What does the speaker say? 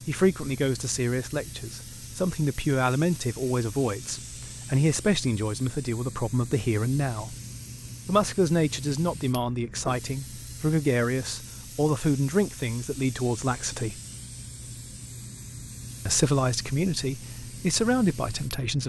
He frequently goes to serious lectures, something the pure Alimentive always avoids, and he especially enjoys them if they deal with the problem of the here and now. The muscular's nature does not demand the exciting, the gregarious, or the food and drink things that lead towards laxity. A civilized community is surrounded by temptations of